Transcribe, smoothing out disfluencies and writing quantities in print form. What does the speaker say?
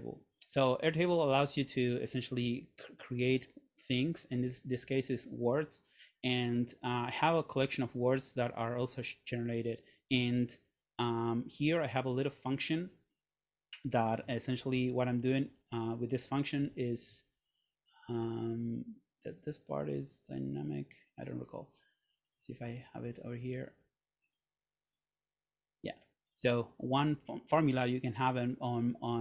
So Airtable allows you to essentially create things, in this case is words, and have a collection of words that are also generated. And here I have a little function that essentially what I'm doing with this function is this part is dynamic. I don't recall. Let's see if I have it over here. Yeah. So one formula you can have on